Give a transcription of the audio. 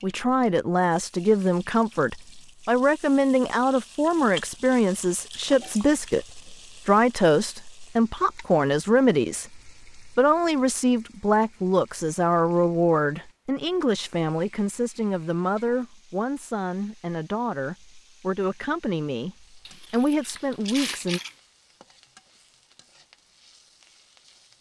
We tried at last to give them comfort by recommending out of former experiences Ship's biscuit, dry toast, and popcorn as remedies, but only received black looks as our reward. An English family consisting of the mother, one son, and a daughter were to accompany me, and we had spent weeks in